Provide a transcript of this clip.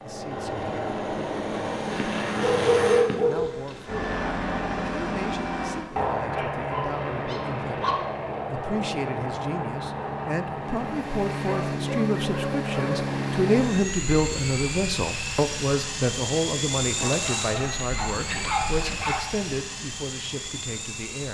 Seats here. Mel Warford. Animation sympathized with the indomitable inventor, appreciated his genius, and promptly poured forth a stream of subscriptions to enable him to build another vessel. The hope was that the whole of the money collected by his hard work was extended before the ship could take to the air.